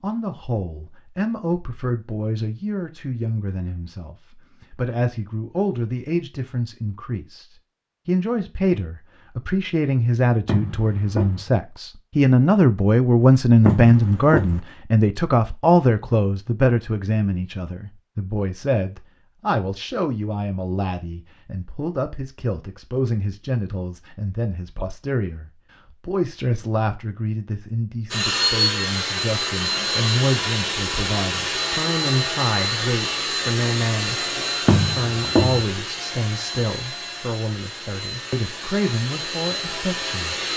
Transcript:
On the whole, M.O. preferred boys a year or 2 younger than himself, but as he grew older the age difference increased. He enjoys Pater, appreciating his attitude toward his own sex. He and another boy were once in an abandoned garden, and they took off all their clothes the better to examine each other. The boy said, "I will show you I am a laddie," and pulled up his kilt, exposing his genitals and then his posterior. Boisterous laughter greeted this indecent exposure and suggestion, and more drinks were provided. Time and tide wait for no man. Time always stands still for a woman of 30. Edith Craven was for affection.